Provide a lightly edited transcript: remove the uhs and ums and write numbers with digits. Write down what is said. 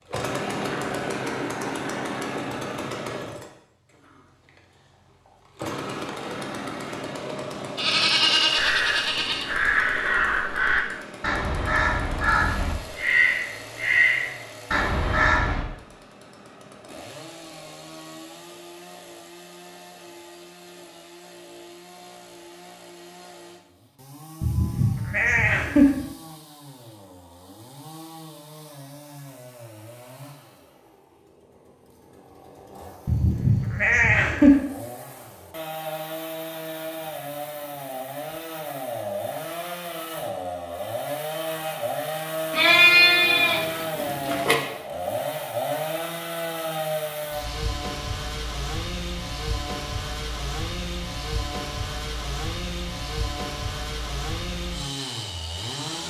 (no speech)